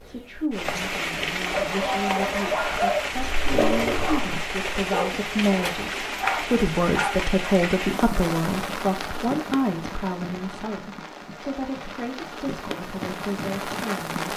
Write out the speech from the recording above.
Situation of marriages, with words that take hold of the upper world, whilst one eye is prowling in the southern, so that its greatest discourse of it preserves